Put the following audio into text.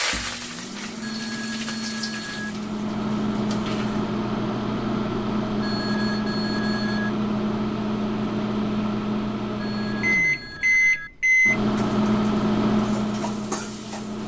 (no speech)